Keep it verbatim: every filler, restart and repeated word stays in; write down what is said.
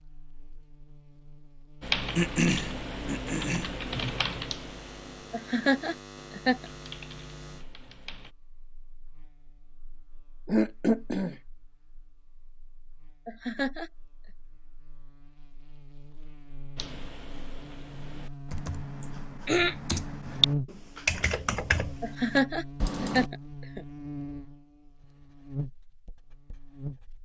(no speech)